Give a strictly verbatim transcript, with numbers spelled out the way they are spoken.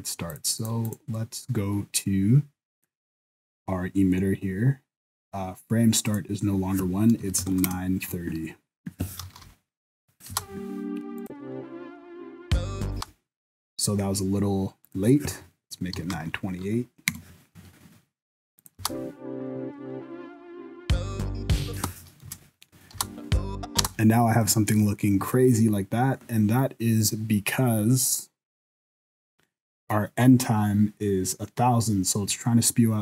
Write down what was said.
start. So let's go to our emitter here. Uh, frame start is no longer one, it's nine thirty. So that was a little late. Let's make it nine twenty-eight. And now I have something looking crazy like that. And that is because our end time is a thousand. So it's trying to spew out